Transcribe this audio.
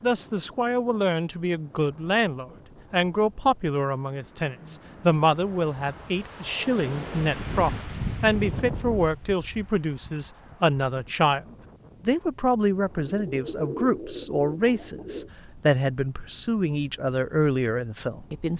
Thus the squire will learn to be a good landlord, and grow popular among his tenants. The mother will have 8 shillings net profit, and be fit for work till she produces another child. They were probably representatives of groups or races that had been pursuing each other earlier in the film.